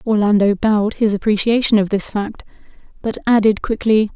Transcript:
Orlando bowed his appreciation of this fact, but added quickly,